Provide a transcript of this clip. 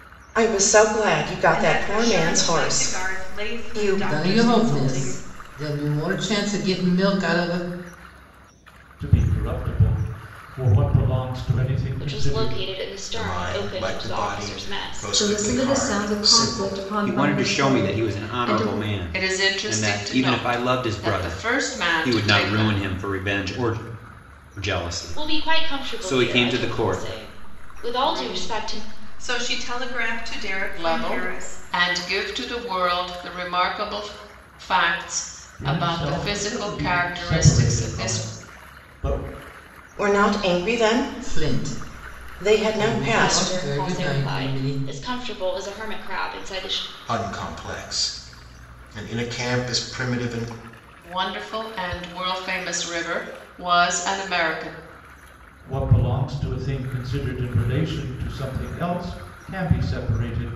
I was so glad you got that poor man's horse. None of your hopeless. There'll be more chance of getting milk out of it. To be corruptible, for what belongs to anything which is located in the stern open to the officer's mess. To listen to the sounds of conflict upon he wanted to show me that he was an honorable man. It is interesting and that even if I loved his brother, he would not ruin him for revenge or jealousy. We'll be quite comfortable. So he came to the court. With all due respect to... So she telegraphed to Derek from Paris and give to the world the remarkable facts about the physical characteristics of this. We're not angry then? Flint. They had no past. As comfortable as a hermit crab inside the uncomplex. And in a camp as primitive and wonderful and world-famous river was an American. What belongs to a thing considered in relation to something else can be separated